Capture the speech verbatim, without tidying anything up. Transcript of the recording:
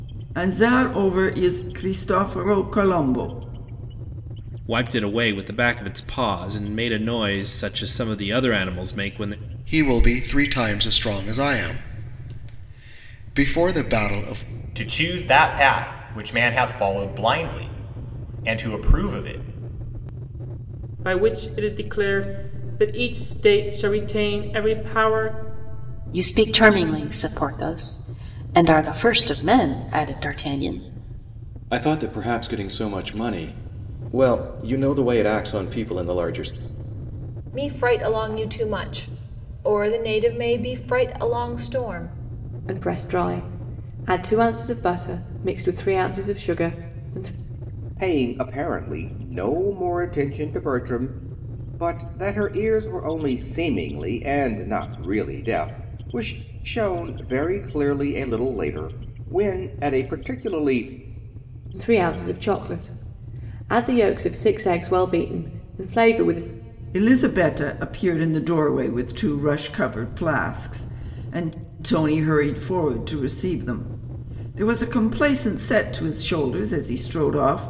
And thereover is Cristoforo Colombo. Wiped it away with the back of its paws and made a noise such as some of the other animals make when they... He will be three times as strong as I am. Before the battle of... To choose that path which man hath followed blindly, and to approve of it. By which it is declared that each state shall retain every power. You speak charmingly, said Porthos. And are the first of men, added D'Artagnan. I thought that perhaps getting so much money... Well, you know the way it acts on people in the larger... Me fright along you too much, or the native may be fright along storm. And press dry. Add two ounces of butter, mixed with three ounces of sugar, and... Th Paying, apparently, no more attention to Bertram, but that her ears were only seemingly, and not really deaf, was shown very clearly a little later, when, at a particularly... Three ounces of chocolate. Add the yolks of six eggs well beaten, and flavour with... Elisabetta appeared in the doorway with two rush-covered flasks, and Tony hurried forward to receive them. There was a complacent set to his shoulders as he strode off,